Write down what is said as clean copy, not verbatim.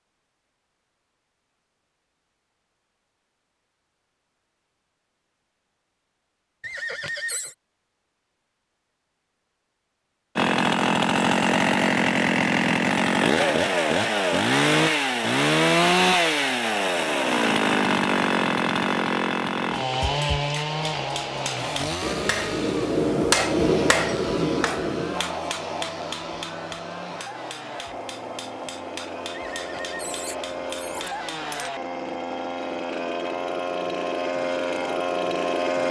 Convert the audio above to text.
(no speech)